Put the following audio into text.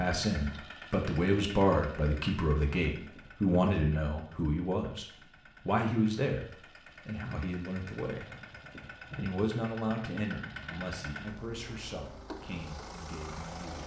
pass in, but the way was barred by the keeper of the gate, who wanted to know who he was, why he was there, and how he had learned the way. And he was not allowed to enter unless the Empress herself came and gave him leave.